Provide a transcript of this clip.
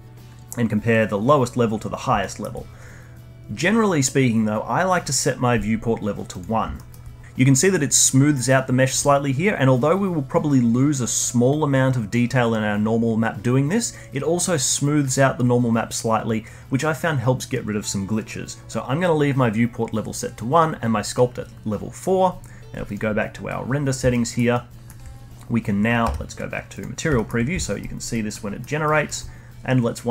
and compare the lowest level to the highest level. Generally speaking though, I like to set my viewport level to 1. You can see that it smooths out the mesh slightly here, and although we will probably lose a small amount of detail in our normal map doing this, it also smooths out the normal map slightly, which I found helps get rid of some glitches. So I'm going to leave my viewport level set to 1 and my sculpt at level 4. Now if we go back to our render settings here, we can now, let's go back to material preview so you can see this when it generates, and let's